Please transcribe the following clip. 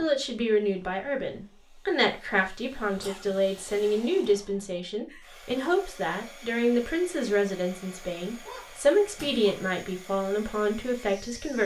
until it should be renewed by Urban. On that crafty pontiff delayed sending a new dispensation, in hopes that, during the prince's residence in Spain, some expedient might be fallen upon to effect his conversion.